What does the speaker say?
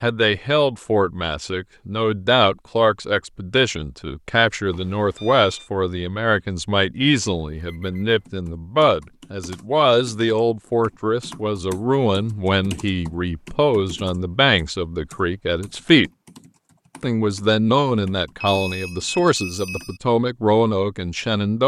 Had they held Fort Massac, no doubt Clark's expedition to capture the Northwest for the Americans might easily have been nipped in the bud. As it was, the old fortress was a ruin when he reposed on the banks of the creek at its feet. Nothing was then known in that colony of the sources of the Potomac, Roanoke, and Shenandoah.